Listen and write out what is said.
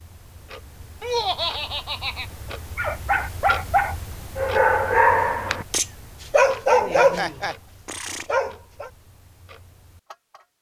(no speech)